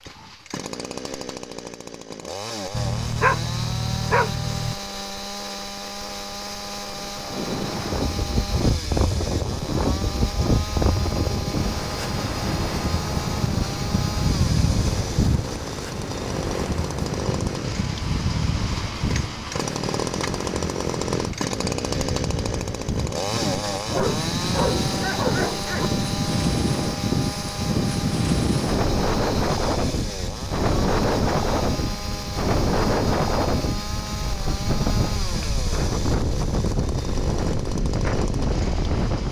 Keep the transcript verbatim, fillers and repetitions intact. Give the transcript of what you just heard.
(no speech)